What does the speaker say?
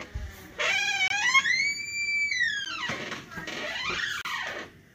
(no speech)